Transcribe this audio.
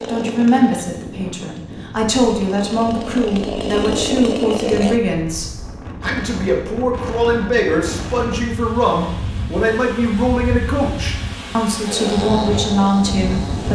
Don't you remember, said the patron, I told you that among the crew there were 2 Portugal brigands. And to be a poor crawling beggar sponging for rum when I might be rolling in a coach. Answer to the one which alarmed him.